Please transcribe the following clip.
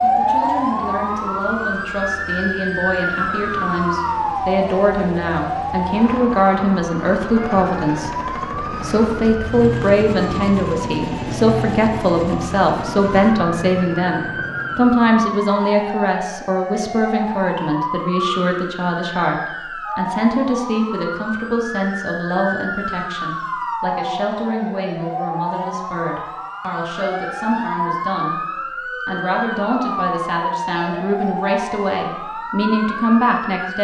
The children had learned to love and trust the Indian boy in happier times. They adored him now, and came to regard him as an earthly providence. So faithful, brave, and tender was he, so forgetful of himself, so bent on saving them. Sometimes it was only a caress or a whisper of encouragement that reassured the childish heart, and sent her to sleep with a comfortable sense of love and protection, like a sheltering wing over a motherless bird. Carl showed that some harm was done, and rather daunted by the savage sound, Reuben raced away, meaning to come back next day.